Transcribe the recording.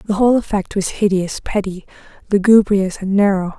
The whole effect was hideous, petty, lugubrious, and narrow.